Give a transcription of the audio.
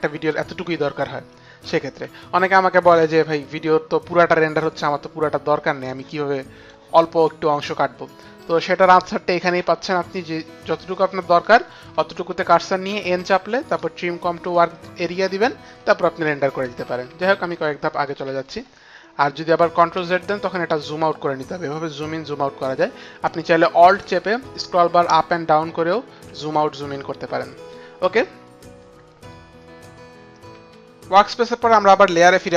একটা ভিডিওর এতটুকুই দরকার হয় সেক্ষেত্রে। অনেকে আমাকে বলে যে ভাই ভিডিও তো পুরাটা রেন্ডার হচ্ছে, আমার তো পুরাটা দরকার নেই, আমি কিভাবে অল্প একটু অংশ কাটবো? তো সেটার আনসারটা এখানেই পাচ্ছেন আপনি, যে যতটুকু আপনার দরকার অতটুকুতে কার্সার নিয়ে এন চাপলে তারপর trim com to work area দিবেন, তারপর আপনি রেন্ডার করে দিতে পারেন। যাই হোক আমি কয়েক ধাপ আগে চলে যাচ্ছি। আর যদি আবার কন্ট্রোল জেড দেন তখন এটা জুম আউট করে নিতে হবে, এভাবে জুম ইন জুম আউট করা যায়। আপনি চাইলে অল্ট চেপে scroll bar up and down করেও জুম আউট জুম ইন করতে পারেন। ওকে, ওয়ার্কস্পেসের পর আমরা আবার লেয়ারে ফিরে